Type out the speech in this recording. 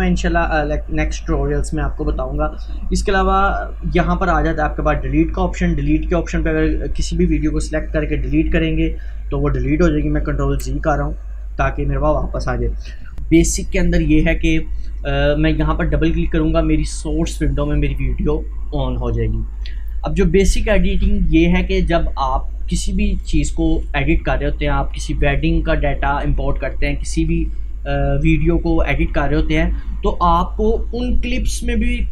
इंशाल्लाह next tutorials में आपको बताऊंगा। इसके अलावा यहाँ पर आ जाता है आपके पास डिलीट का ऑप्शन। डिलीट के ऑप्शन पे अगर किसी भी वीडियो को सिलेक्ट करके डिलीट करेंगे तो वो डिलीट हो जाएगी। मैं Ctrl+Z कर रहा हूँ ताकि मेरे पास वापस आ जाए। बेसिक के अंदर ये है कि मैं यहाँ पर डबल क्लिक करूँगा, मेरी सोर्स विंडो में मेरी वीडियो ऑन हो जाएगी। अब जो बेसिक एडिटिंग ये है कि जब आप किसी भी चीज़ को एडिट कर रहे होते हैं, आप किसी वेडिंग का डाटा इंपोर्ट करते हैं, किसी भी वीडियो को एडिट कर रहे होते हैं, तो आपको उन क्लिप्स में भी